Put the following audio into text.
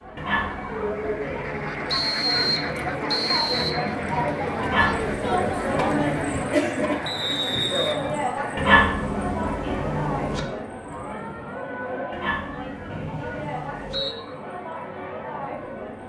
(no speech)